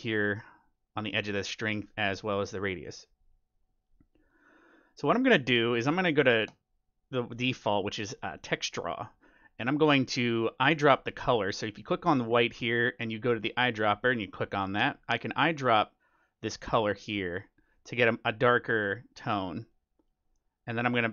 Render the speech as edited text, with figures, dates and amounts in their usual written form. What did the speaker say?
here on the edge of the string as well as the radius. So what I'm going to do is I'm going to go to the default, which is text draw, and I'm going to eyedrop the color. So if you click on the white here and you go to the eyedropper and you click on that, I can eyedrop this color here to get a darker tone. And then I'm going to